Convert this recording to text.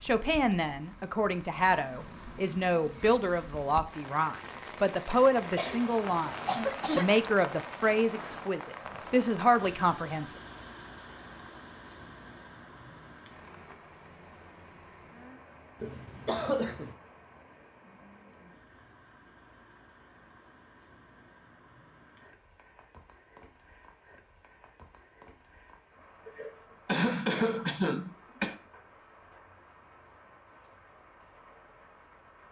Chopin, then, according to Haddo, is no builder of the lofty rhyme, but the poet of the single line, the maker of the phrase exquisite. This is hardly comprehensive.